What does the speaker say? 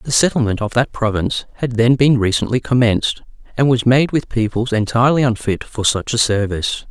The settlement of that province had then been recently commenced, and was made with peoples entirely unfit for such a service.